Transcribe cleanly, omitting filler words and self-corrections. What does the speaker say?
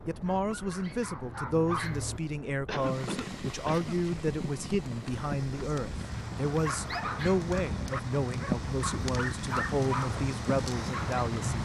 Yet Mars was invisible to those in the speeding air cars, which argued that it was hidden behind the Earth. There was no way of knowing how close it was to the home of these rebels of Dalia's.